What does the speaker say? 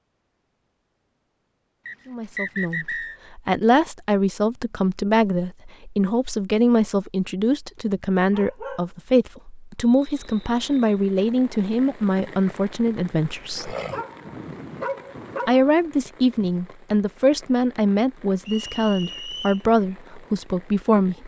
Making myself known. At last I resolved to come to Baghdad, in hopes of getting myself introduced to the commander of the faithful, to move his compassion by relating to him my unfortunate adventures. I arrived this evening, and the first man I met was this calender, our brother, who spoke before me.